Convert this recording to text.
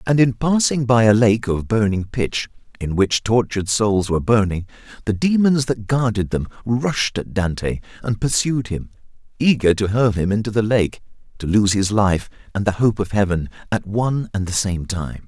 And in passing by a lake of burning pitch, in which tortured souls were burning, the demons that guarded them rushed at Dante and pursued him, eager to hurl him into the lake, to lose his life and the hope of heaven at one and the same time.